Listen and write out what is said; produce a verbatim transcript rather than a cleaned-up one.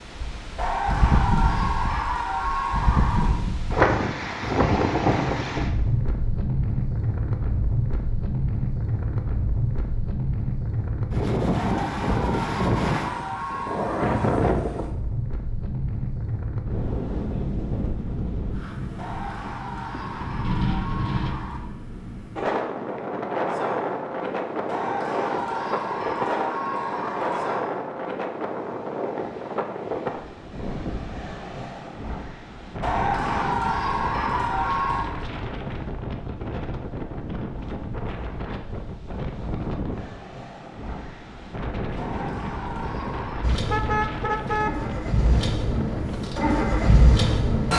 (no speech)